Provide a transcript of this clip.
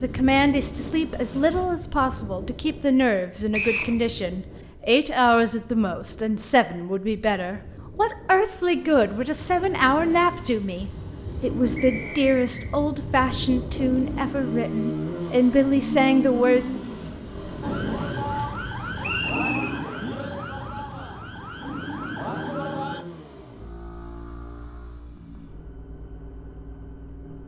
The command is to sleep as little as possible to keep the nerves in a good condition. 8 hours at the most, and 7 would be better. What earthly good would a 7-hour nap do me? It was the dearest old-fashioned tune ever written, and Billy sang the words.